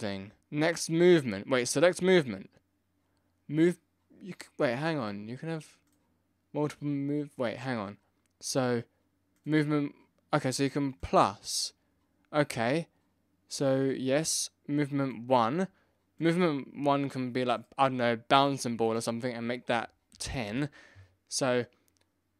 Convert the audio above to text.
thing. Next movement. Wait, select movement. Wait, hang on. You can have multiple wait, hang on. So, movement. Okay, so you can plus. Okay. So, yes, movement 1. Movement 1 can be like, I don't know, bounce and ball or something and make that 10. So,